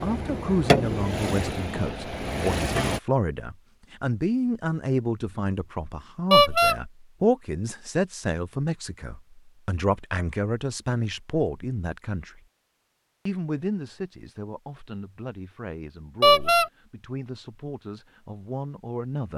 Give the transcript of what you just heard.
After cruising along the western coast, what is now Florida, and being unable to find a proper harbor there, Hawkins set sail for Mexico and dropped anchor at a Spanish port in that country. Even within the cities there were often bloody frays and brawls between the supporters of one or another